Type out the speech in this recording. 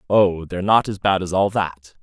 Oh, they're not as bad as all that.